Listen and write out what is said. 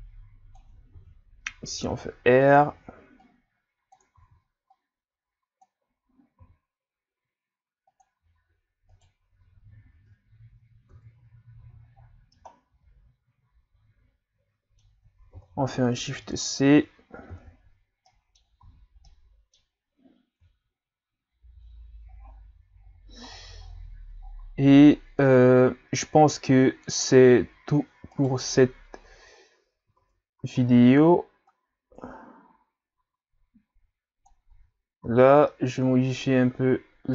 Si on fait R, on fait un Shift C, et je pense que c'est tout pour cette vidéo. Là, je modifie un peu